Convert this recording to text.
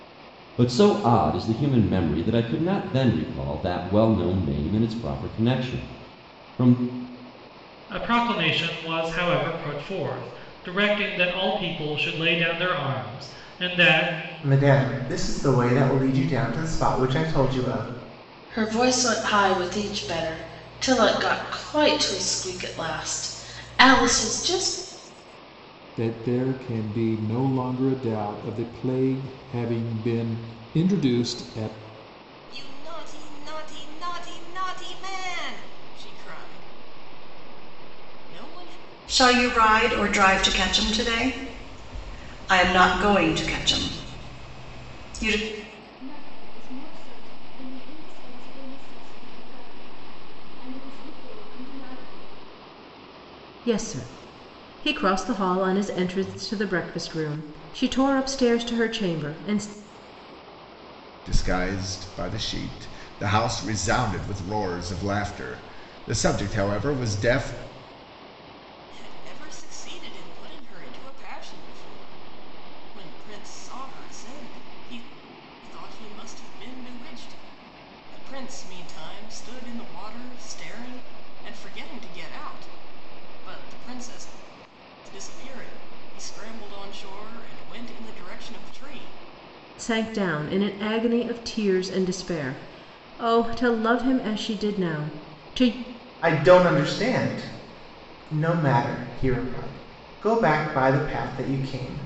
But so odd is the human memory that I could not then recall that well-known name in its proper connection. A proclamation was, however, put forth, directing that all people should lay down their arms, and that... Madame, this is the way that will lead you down to the spot which I told you of. Her voice went high with each better, till it got quite to a squeak at last. Alice was just... That there can be no longer a doubt of the plague having been introduced at... You naughty, naughty, naughty, naughty man! She cried. No one... Shall you ride or drive to Ketchum today? I am not going to Ketchum. Yes, sir. He crossed the hall on his entrance to the breakfast room. She tore upstairs to her chamber, and... Disguised by the sheet, the house resounded with roars of laughter. The subject, however, was deaf. Had ever succeeded in putting her into a passion before. When Prince saw her ascend, he thought he must have been bewitched. The Prince, meantime, stood in the water, staring, and forgetting to get out. But the Princess... disappearing, he scrambled on shore and went in the direction of the tree. Sank down in an agony of tears and despair. Oh, to love him as she did now. I don't understand. No matter, he replied. Go back by the path that you came.